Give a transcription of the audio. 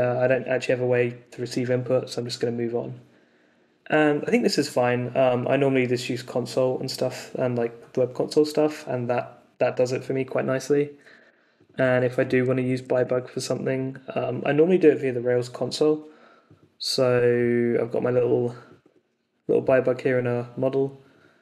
I don't actually have a way to receive input, so I'm just going to move on. And I think this is fine. I normally just use console and stuff, and like web console stuff, and that does it for me quite nicely. And if I do want to use Bybug for something, I normally do it via the Rails console. So I've got my little Bybug here in a model.